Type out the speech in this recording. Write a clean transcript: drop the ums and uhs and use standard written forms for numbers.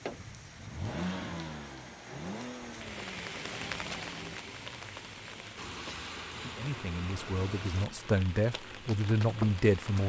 Anything in this world that is not stone deaf, or that had not been dead for more